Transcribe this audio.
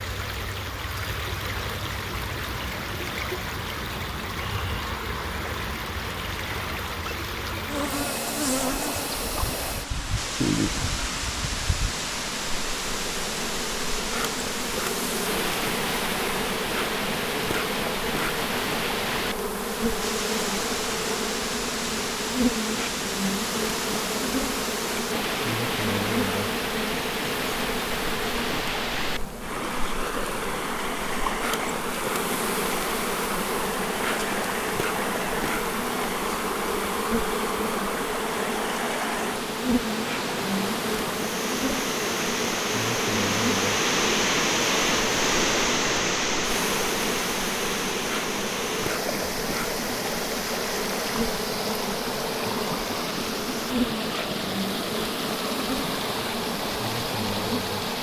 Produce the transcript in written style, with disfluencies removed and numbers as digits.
(no speech)